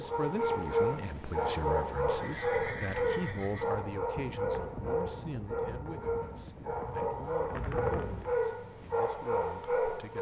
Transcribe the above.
For this reason, and please your reverences, that keyholes are the occasions of more sin and wickedness than all other clothes in this world together.